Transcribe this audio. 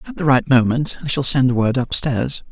At the right moment, I shall send word upstairs.